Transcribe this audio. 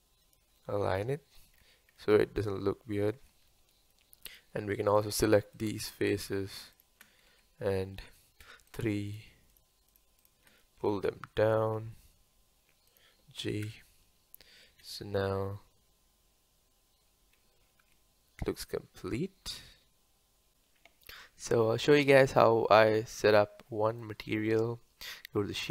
align it so it doesn't look weird. And we can also select these faces and 3, pull them down, G. So now it looks complete. So I'll show you guys how I set up one material. Go to the sheet.